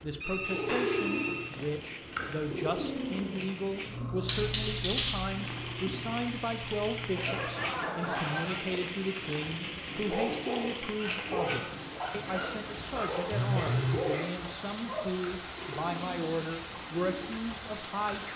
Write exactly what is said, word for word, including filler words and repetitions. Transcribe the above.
This protestation, which, though just and legal, was certainly ill-timed, was signed by twelve bishops, and communicated to the king, who hastily approved of it. I sent a sergeant at arms to bring in some who, by my order, were accused of high